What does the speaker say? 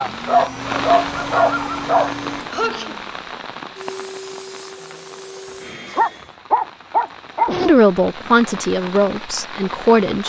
Considerable quantity of ropes and cordage